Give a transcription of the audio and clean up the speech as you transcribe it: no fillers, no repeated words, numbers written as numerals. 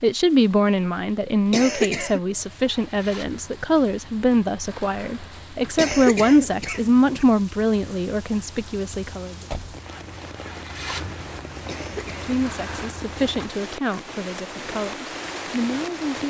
It should be borne in mind that in no case have we sufficient evidence that colours have been thus acquired, except where one sex is much more brilliantly or conspicuously coloured between the sexes sufficient to account for their different colours. The males and females